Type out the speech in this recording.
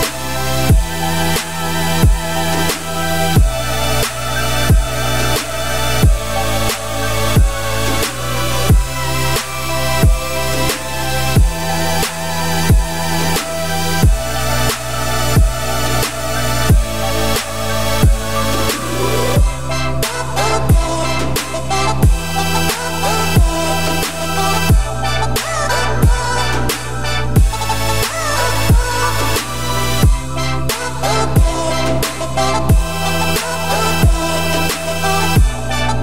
(no speech)